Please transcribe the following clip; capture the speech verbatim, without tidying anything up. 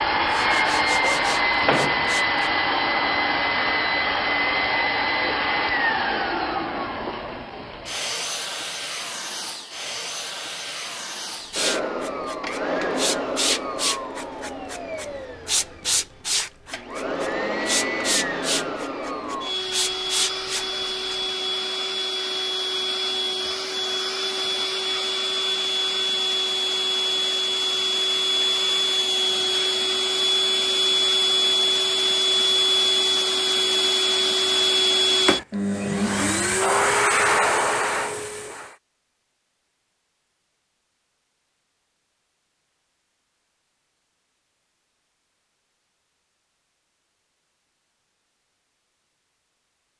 (no speech)